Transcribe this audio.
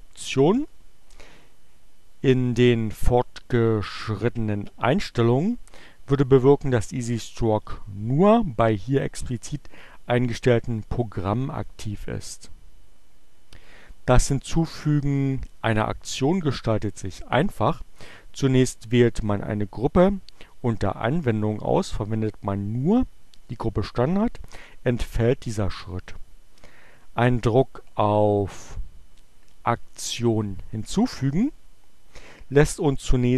Option. In den fortgeschrittenen Einstellungen würde bewirken, dass EasyStroke nur bei hier explizit eingestellten Programmen aktiv ist. Das Hinzufügen einer Aktion gestaltet sich einfach. Zunächst wählt man eine Gruppe unter Anwendung aus, verwendet man nur die Gruppe Standard, entfällt dieser Schritt. Ein Druck auf Aktion hinzufügen lässt uns zunächst